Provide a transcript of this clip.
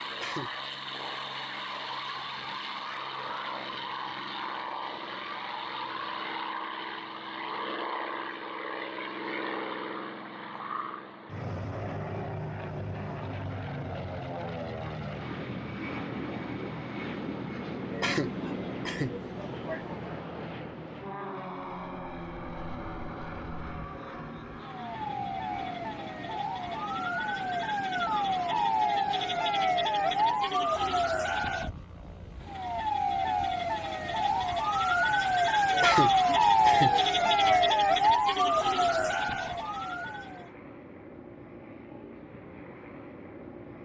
(no speech)